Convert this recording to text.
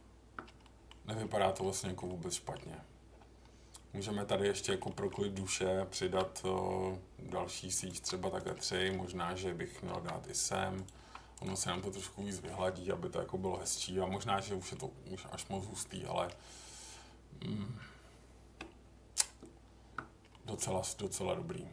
Nevypadá to vlastně jako vůbec špatně. Můžeme tady ještě jako pro klid duše přidat další síť, třeba takhle 3, možná, že bych měl dát i sem. Ono se nám to trošku víc vyhladí, aby to jako bylo hezčí a možná, že už je to už až moc hustý, ale docela dobrý.